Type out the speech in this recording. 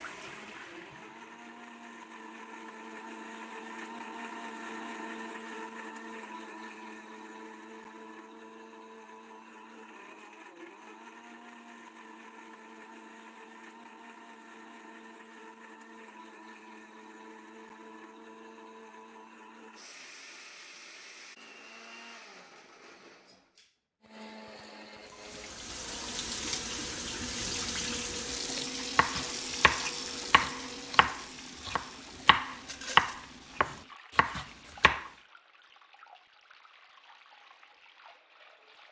(no speech)